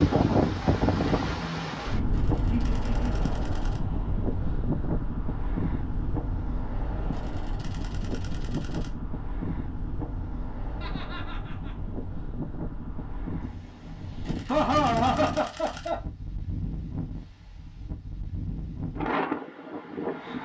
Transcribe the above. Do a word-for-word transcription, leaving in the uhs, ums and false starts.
Ha ha!